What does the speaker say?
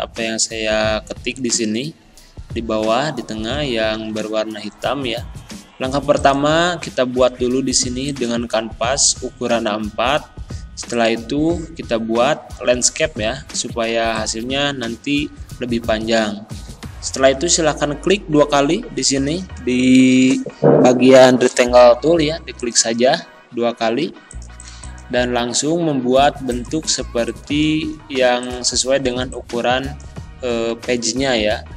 apa yang saya ketik di sini di bawah di tengah yang berwarna hitam ya. Langkah pertama kita buat dulu di sini dengan kanvas ukuran A4. Setelah itu kita buat landscape ya, supaya hasilnya nanti lebih panjang. Setelah itu silahkan klik 2 kali di sini di bagian rectangle tool ya, diklik saja 2 kali dan langsung membuat bentuk seperti yang sesuai dengan ukuran page-nya ya.